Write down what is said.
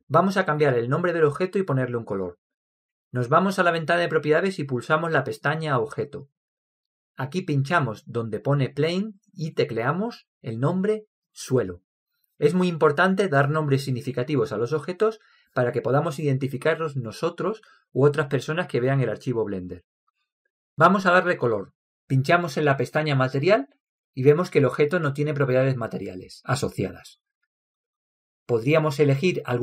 Vamos a cambiar el nombre del objeto y ponerle un color. Nos vamos a la ventana de propiedades y pulsamos la pestaña Objeto. Aquí pinchamos donde pone Plane y tecleamos el nombre Suelo. Es muy importante dar nombres significativos a los objetos para que podamos identificarlos nosotros u otras personas que vean el archivo Blender. Vamos a darle color. Pinchamos en la pestaña Material y vemos que el objeto no tiene propiedades materiales asociadas. Podríamos elegir algún